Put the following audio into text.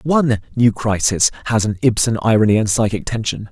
One new crisis has an Ibsen irony and psychic tension.